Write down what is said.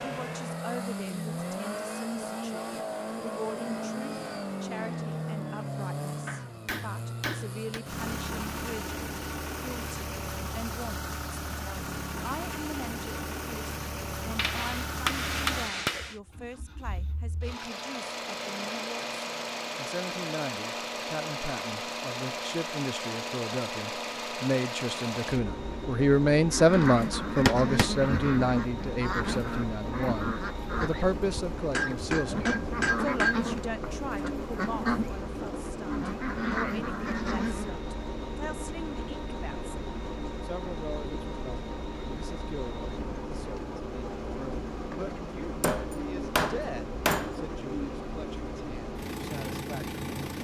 who watches over them with tender solicitude, rewarding truth, charity, and uprightness, but severely punishing perjury, cruelty, and want. I am the manager of the theatre, and I'm thundering down that your first play has been produced at the New York City. In 1790, Captain Patton of the ship industry of Philadelphia made Tristan da Cunha, where he remained 7 months from August 1790 to April 1791 for the purpose of collecting sealskin. So long as you don't try to pull them off on a false start or anything of that sort. They'll sling the ink about them. Several relatives were present. Mrs. Gilroy, the servant, but he is dead, said Julius, clutching his hand for satisfaction.